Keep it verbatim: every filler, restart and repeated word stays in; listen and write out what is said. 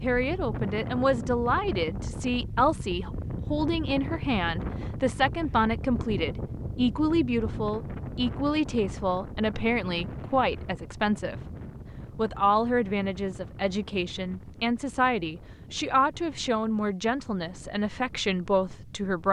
Harriet opened it and was delighted to see Elsie holding in her hand the second bonnet completed, equally beautiful, equally tasteful, and apparently quite as expensive. With all her advantages of education and society, she ought to have shown more gentleness and affection both to her brother